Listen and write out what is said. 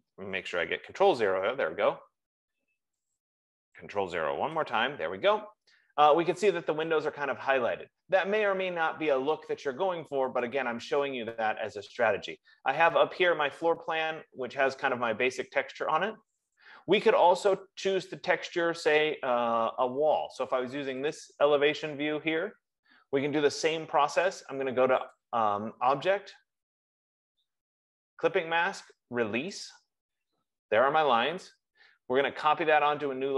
make sure I get control 0. There we go. Control 0 one more time. There we go. We can see that the windows are kind of highlighted. That may or may not be a look that you're going for, but again, I'm showing you that as a strategy. I have up here my floor plan, which has kind of my basic texture on it. We could also choose the texture, say a wall. So if I was using this elevation view here, we can do the same process. I'm going to go to Object, Clipping Mask, Release. There are my lines. We're going to copy that onto a new